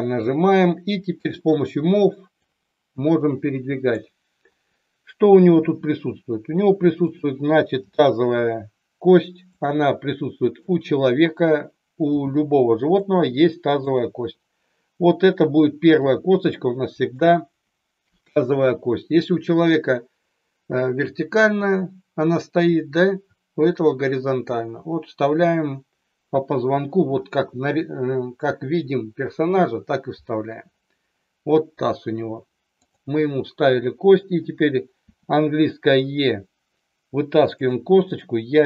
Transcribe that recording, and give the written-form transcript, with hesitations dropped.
Нажимаем и теперь с помощью Move можем передвигать. Что у него тут присутствует? У него присутствует, значит, тазовая кость. Она присутствует у человека, у любого животного есть тазовая кость. Вот это будет первая косточка у нас всегда тазовая кость. Если у человека вертикально она стоит, да, у этого горизонтально. Вот вставляем по позвонку, вот как видим персонажа, так и вставляем. Вот таз у него. Мы ему вставили кость, и теперь английское Е. Вытаскиваем косточку.